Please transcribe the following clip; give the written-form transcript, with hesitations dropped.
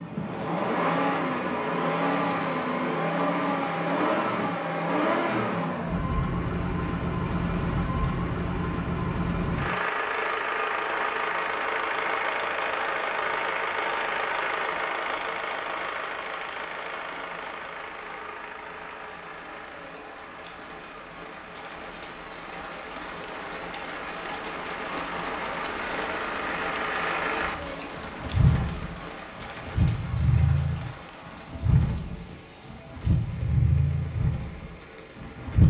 (no speech)